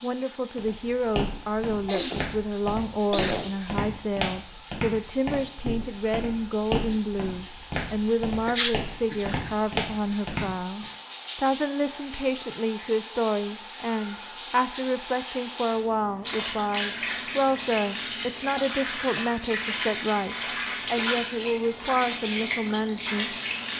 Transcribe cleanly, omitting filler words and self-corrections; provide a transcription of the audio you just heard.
Wonderful to the heroes Argo looked, with her long oars and her high sails, with her timbers painted red and gold and blue, and with a marvelous figure carved upon her prow. Tarzan listened patiently to his story, and, after reflecting for a while, replied, "Well, sir, it's not a difficult matter to set right, and yet it will require some little management.